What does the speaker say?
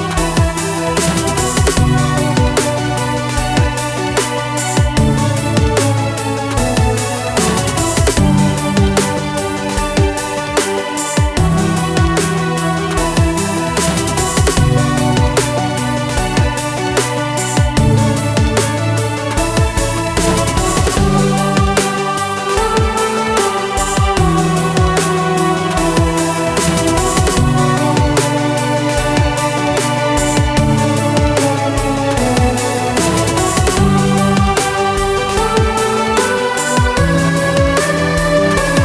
(no speech)